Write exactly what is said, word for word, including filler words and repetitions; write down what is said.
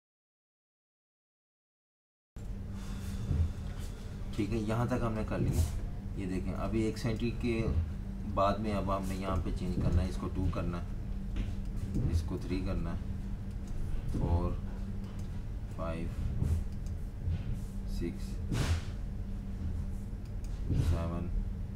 ठीक है, यहाँ तक हमने कर लिया। ये देखें अभी एक सेंटी के बाद में अब हमने यहाँ पे चेंज करना है, इसको टू करना है, इसको थ्री करना है, फोर फाइव सिक्स सेवन